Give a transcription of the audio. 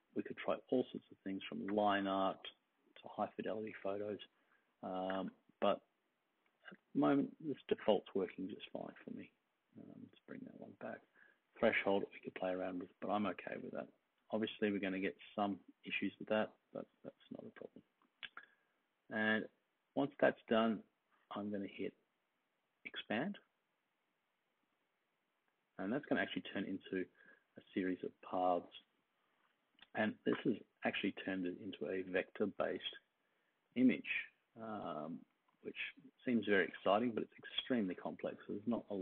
We could try all sorts of things from line art to high fidelity photos. But at the moment, this default's working just fine for me. Let's bring that one back. Threshold we could play around with, but I'm okay with that. Obviously, we're going to get some issues with that, but that's not a problem. And once that's done, I'm going to hit expand. And that's going to actually turn into a series of paths. And this has actually turned it into a vector-based image, which seems very exciting, but it's extremely complex. There's not a